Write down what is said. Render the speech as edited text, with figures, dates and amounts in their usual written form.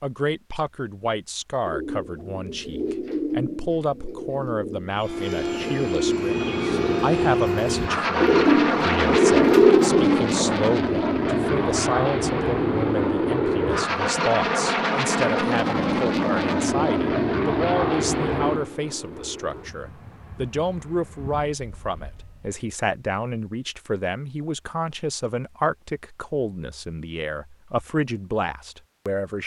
A great puckered white scar covered one cheek and pulled up a corner of the mouth in a cheerless grimace. "I have a message for you," Brienne said, speaking slowly to fill the silence of the room and the emptiness of his thoughts. Instead of having a courtyard inside it, the wall was the outer face of the structure, the domed roof rising from it. As he sat down and reached for them, he was conscious of an arctic coldness in the air, a frigid blast. Wherever